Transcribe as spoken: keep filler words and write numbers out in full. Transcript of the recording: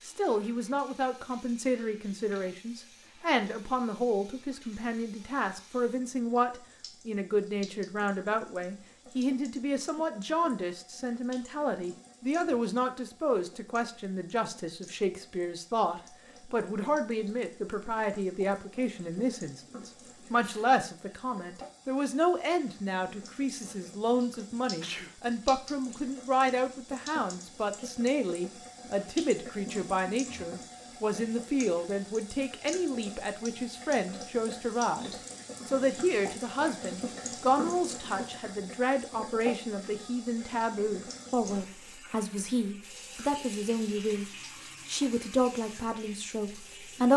Still, he was not without compensatory considerations, and, upon the whole, took his companion to task for evincing what, in a good-natured roundabout way, he hinted to be a somewhat jaundiced sentimentality. The other was not disposed to question the justice of Shakespeare's thought, but would hardly admit the propriety of the application in this instance, much less of the comment. There was no end now to Croesus's loans of money, and Buckram couldn't ride out with the hounds, but Snaily, a timid creature by nature, was in the field, and would take any leap at which his friend chose to ride. So that here, to the husband, Goneril's touch had the dread operation of the heathen taboo. Forward, as was he, but that was his only will. She with a dog-like paddling stroke,